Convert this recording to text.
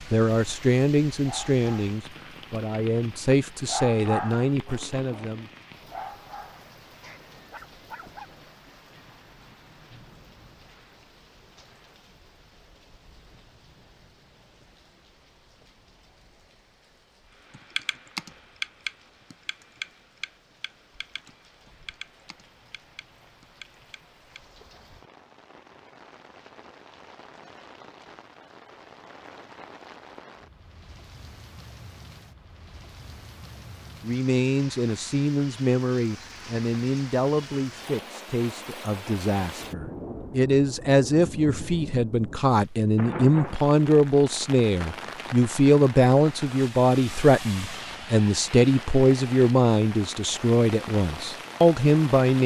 There are strandings and strandings, but I am safe to say that 90% of them remains in a seaman's memory and an indelibly fixed taste of disaster. It is as if your feet had been caught in an imponderable snare. You feel the balance of your body threatened, and the steady poise of your mind is destroyed at once. Called him by name.